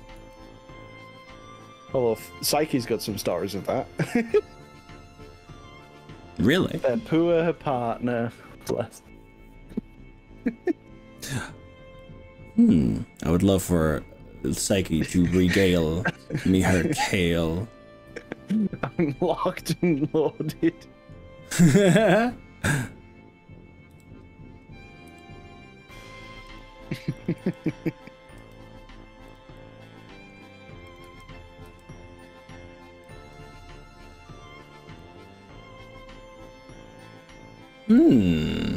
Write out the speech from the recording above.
Well, Psyche's got some stories of that. Really? Their poor partner. Bless. I would love for Psyche to regale me her tale. I'm locked and loaded.